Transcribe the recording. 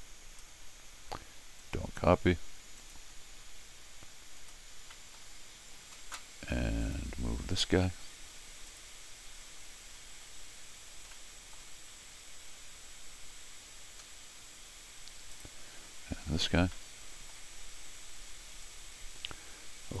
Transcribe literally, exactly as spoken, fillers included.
Don't copy. And move this guy. And this guy.